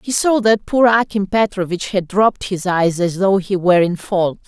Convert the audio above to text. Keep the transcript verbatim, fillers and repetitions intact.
He saw that poor Akim Petrovich had dropped his eyes as though he were in fault.